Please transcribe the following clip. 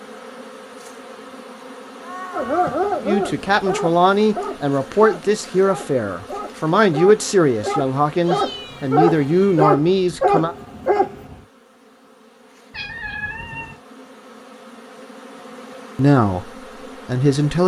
You to Captain Trelawney and report this here affair. For mind you, it's serious, young Hawkins, and neither you nor me's come out. Now, and his intelligence